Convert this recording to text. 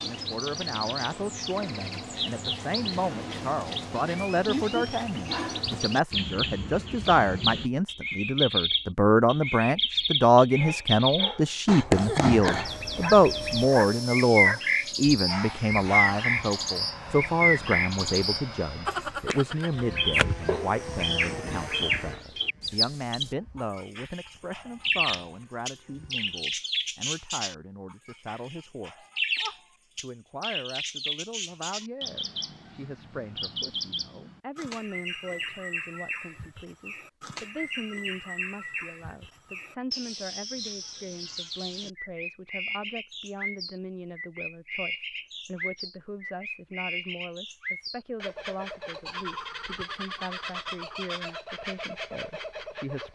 In a quarter of an hour, Athos joined them, and at the same moment Charles brought in a letter for D'Artagnan, which a messenger had just desired might be instantly delivered. The bird on the branch, the dog in his kennel, the sheep in the field, the boats moored in the Loire, even became alive and hopeful. So far as Graham was able to judge, it was near midday when the white fan of the council fell. The young man bent low, with an expression of sorrow and gratitude mingled, and retired in order to saddle his horse, to inquire after the little La Valliere. She has sprained her foot, you know. Everyone may employ terms in what sense he pleases, but this in the meantime must be allowed, that sentiments are everyday experience of blame and praise which have objects beyond the dominion of the will or choice, and of which it behooves us, if not as moralists, as speculative philosophers at least, to give some satisfactory theory and explication for it. She has